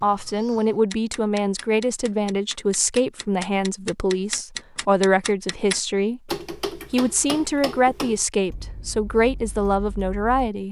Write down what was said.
often when it would be to a man's greatest advantage to escape from the hands of the police or the records of history, he would seem to regret the escape, so great is the love of notoriety.